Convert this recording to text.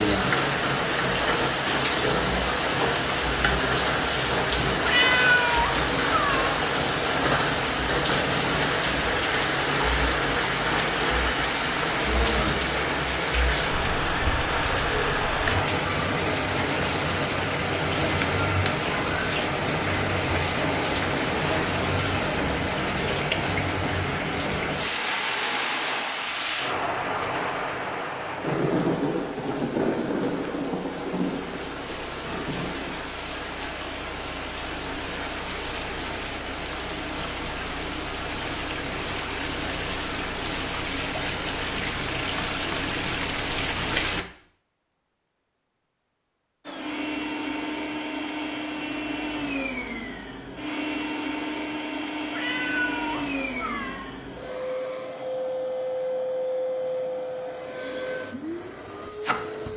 (no speech)